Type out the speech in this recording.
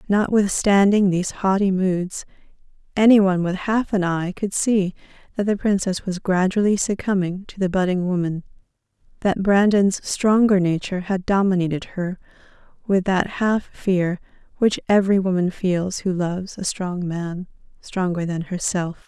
Notwithstanding these haughty moods, anyone with half an eye could see that the princess was gradually succumbing to the budding woman, that Brandon's stronger nature had dominated her with that half-fear which every woman feels who loves a strong man, stronger than herself.